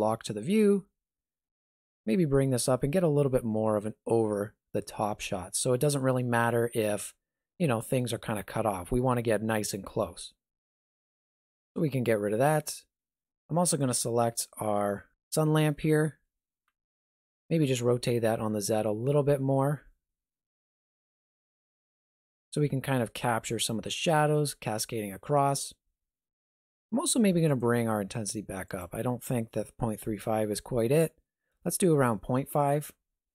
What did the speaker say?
lock to the view, maybe bring this up and get a little bit more of an over the top shot. So it doesn't really matter if, you know, things are kind of cut off. We want to get nice and close. So we can get rid of that. I'm also going to select our sun lamp here. Maybe just rotate that on the Z a little bit more. So we can kind of capture some of the shadows cascading across. I'm also maybe going to bring our intensity back up. I don't think that 0.35 is quite it. Let's do around 0.5.